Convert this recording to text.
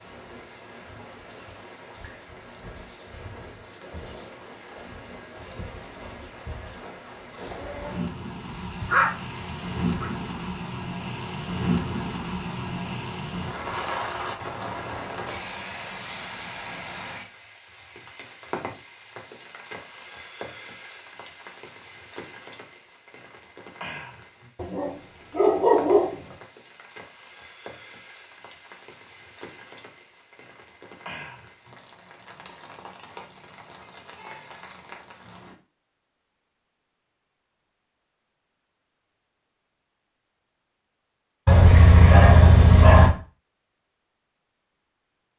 (no speech)